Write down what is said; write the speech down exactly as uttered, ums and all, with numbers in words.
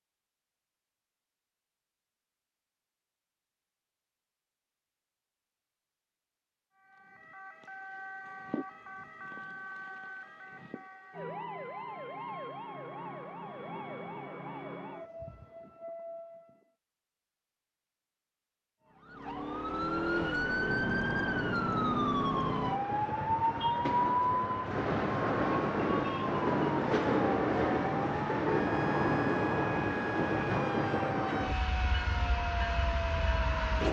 (no speech)